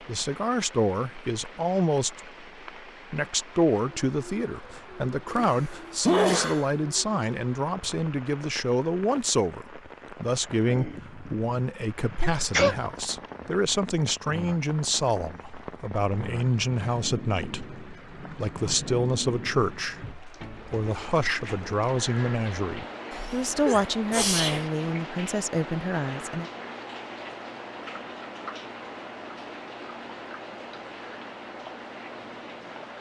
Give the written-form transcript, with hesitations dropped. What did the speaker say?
The cigar store is almost next door to the theater, and the crowd sees the lighted sign and drops in to give the show the once-over, thus giving one a capacity house. There is something strange and solemn about an engine house at night, like the stillness of a church or the hush of a drowsing menagerie. He was still watching her admiringly when the princess opened her eyes and